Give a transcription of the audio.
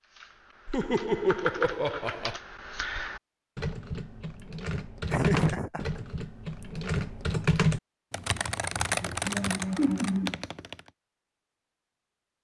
(no speech)